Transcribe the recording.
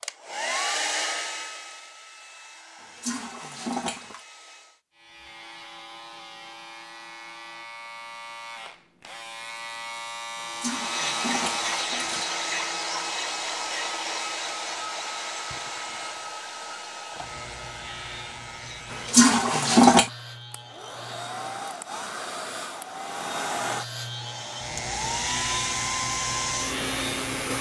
(no speech)